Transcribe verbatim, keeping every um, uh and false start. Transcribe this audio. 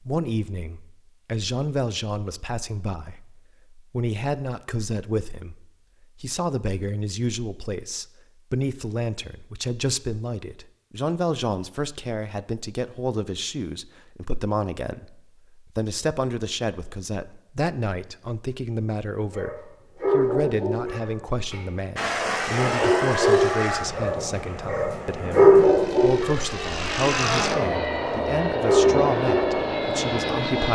One evening, as Jean Valjean was passing by, when he had not Cosette with him, he saw the beggar in his usual place, beneath the lantern which had just been lighted. Jean Valjean's first care had been to get hold of his shoes and put them on again, then to step under the shed with Cosette. That night, on thinking the matter over, he regretted not having questioned the man, in order to force him to raise his head a second time at him. Old Fauchelevent held in his hand the end of a straw mat which he was occupied